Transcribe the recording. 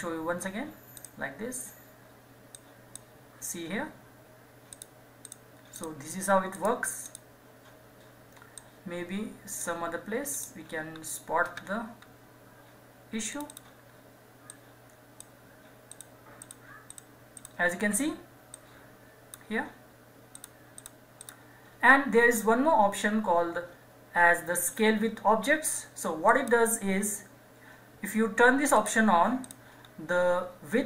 show you once again like this. See here. So this is how it works. Maybe some other place we can spot the issue. As you can see here, and there is one more option called as the scale with objects. So what it does is, if you turn this option on, the width